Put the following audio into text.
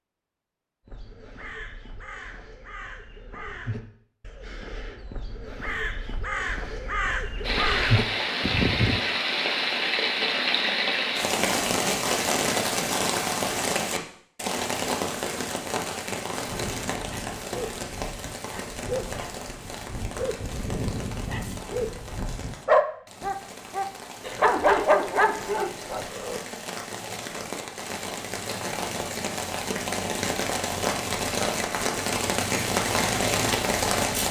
(no speech)